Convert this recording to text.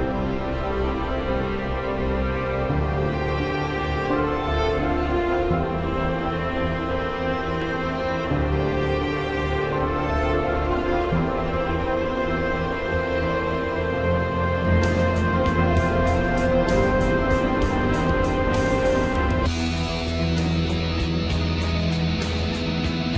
(no speech)